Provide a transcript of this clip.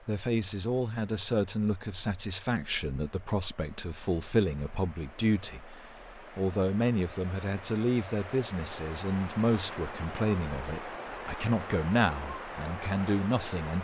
Their faces all had a certain look of satisfaction at the prospect of fulfilling a public duty, although many of them had had to leave their businesses and most were complaining of it. "I cannot go now, and can do nothing